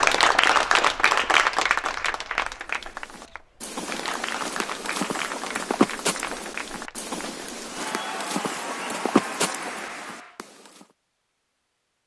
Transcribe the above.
(no speech)